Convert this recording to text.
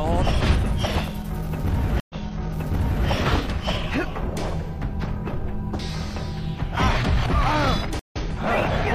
(no speech)